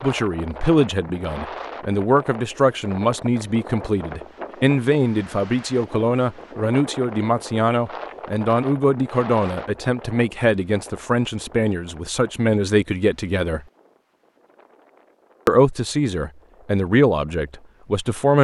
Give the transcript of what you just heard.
butchery and pillage had begun, and the work of destruction must needs be completed. In vain did Fabrizio Colonna, Ranuzio di Marziano, and Don Ugo di Cardona attempt to make head against the French and Spaniards with such men as they could get together. Their oath to Caesar, and the real object, was to form